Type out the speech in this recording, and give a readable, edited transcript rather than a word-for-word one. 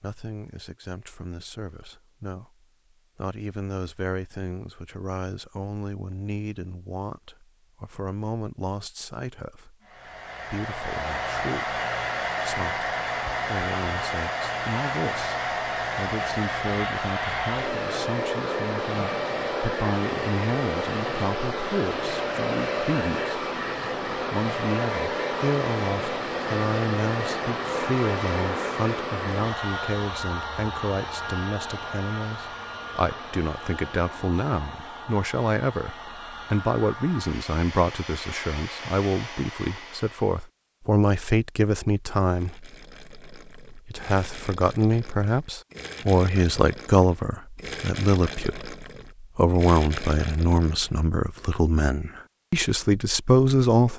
Nothing is exempt from this service, no, not even those very things which arise only when need and want are for a moment lost sight of, beautiful and true, salt, their own sakes. And all this, Herbert seemed filled without the help of assumptions from without, but by inherent and proper proofs from credence, one from the other. Here aloft can I now speak free of the whole front of mountain caves and anchorites' domestic animals? I do not think it doubtful now, nor shall I ever, and by what reasons I am brought to this assurance I will briefly set forth. For my fate giveth me time. It hath forgotten me, perhaps, or he is like Gulliver at Lilliput, overwhelmed by an enormous number of little men. Graciously disposes all